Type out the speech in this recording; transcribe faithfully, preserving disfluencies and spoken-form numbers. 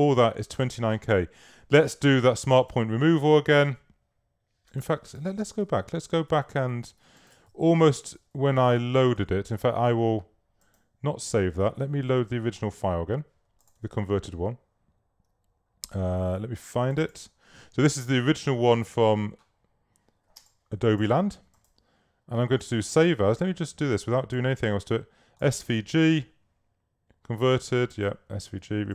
All that is twenty-nine K. Let's do that smart point removal again. In fact, let, let's go back. Let's go back and almost when I loaded it, in fact, I will not save that. Let me load the original file again, the converted one. Uh, let me find it. So this is the original one from Adobe Land. And I'm going to do save as. Let me just do this without doing anything else to it. S V G, converted, yeah, S V G.